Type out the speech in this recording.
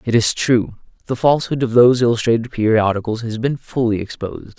It is true, the falsehood of those illustrated periodicals has been fully exposed.